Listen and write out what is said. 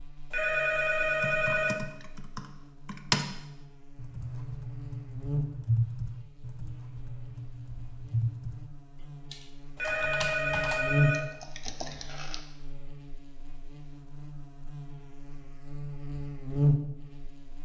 (no speech)